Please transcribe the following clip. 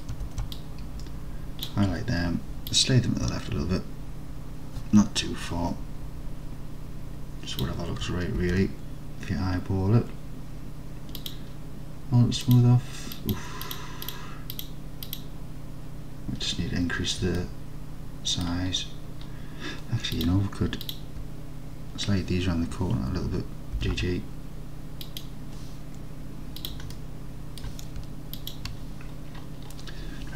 highlight them, slide them to the left a little bit, not too far, just whatever looks right really. If you eyeball it, all smooth off. Oof. We just need to increase the size. Actually, you know, we could slide these around the corner a little bit. GG.